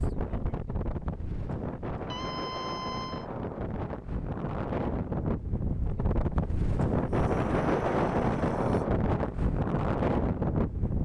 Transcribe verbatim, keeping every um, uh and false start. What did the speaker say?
(no speech)